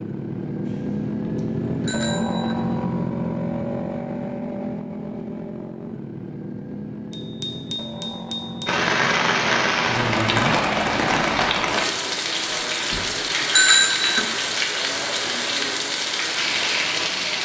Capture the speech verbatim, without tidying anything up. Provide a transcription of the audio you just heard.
(no speech)